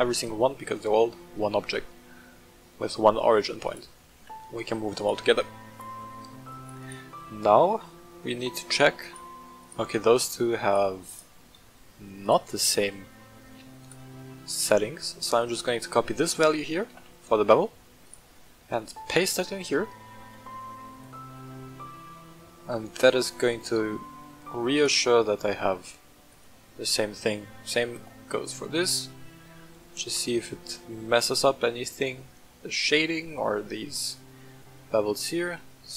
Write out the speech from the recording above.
every single one because they're all one object with one origin point. We can move them all together. Now we need to check. Okay, those two have not the same settings, so I'm just going to copy this value here for the bevel and paste it in here, and that is going to reassure that I have the same thing. Same goes for this. Just see if it messes up anything, the shading or these bevels here.